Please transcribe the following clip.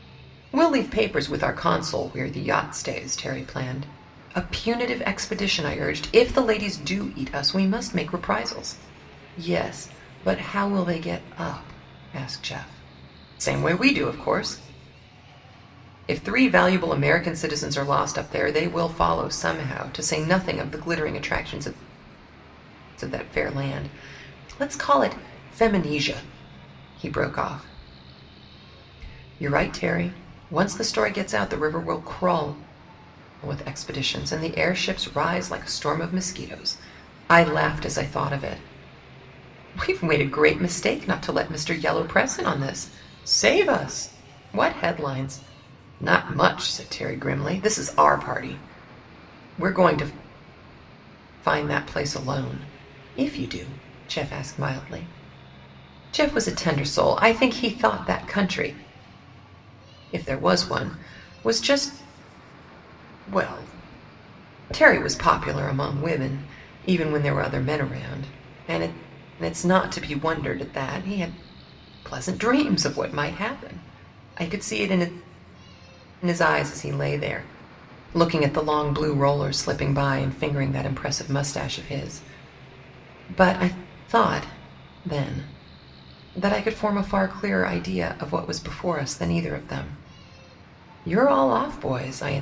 We'll leave papers with our consul where the yacht stays, Terry planned. A punitive expedition, I urged. If the ladies do eat us, we must make reprisals. Yes, but how will they get up? Asked Jeff. Same way we do, of course. If 3 valuable American citizens are lost up there, they will follow somehow, to say nothing of the glittering attractions of that fair land. Let's call it Feminesia. He broke off. You're right, Terry. Once the story gets out, the river will crawl with expeditions, and the airships rise like a storm of mosquitoes. I laughed as I thought of it. We've made a great mistake not to let Mr. Yellow press in on this. Save us! What headlines? Not much, said Terry grimly. This is our party. We're going to find that place alone. If you do, Jeff asked mildly. Jeff was a tender soul. I think he thought that country, if there was one, was just, well, Terry was popular among women, even when there were other men around. And it's not to be wondered at that. He had pleasant dreams of what might happen. I could see it in his eyes as he lay there, looking at the long blue rollers slipping by and fingering that impressive mustache of his. But I thought, then, that I could form a far clearer idea of what was before us than either of them. You're all off, boys, I